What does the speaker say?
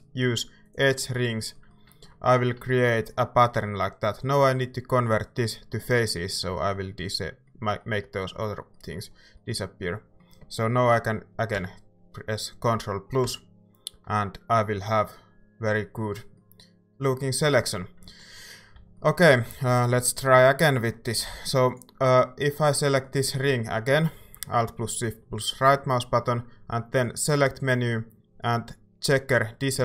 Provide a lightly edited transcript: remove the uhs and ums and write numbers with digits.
use edge rings, I will create a pattern like that. Now I need to convert this to faces, so I will make those other things disappear. So now I can again press Ctrl+ and I will have very good looking selection. Okay, let's try again with this. So if I select this ring again, Alt+Shift+ right mouse button, and then select menu and checker deselect